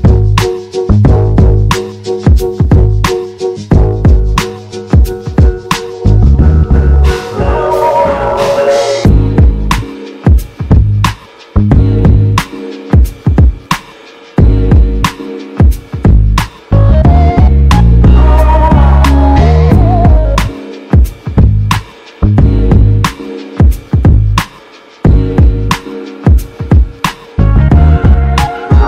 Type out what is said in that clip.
(no speech)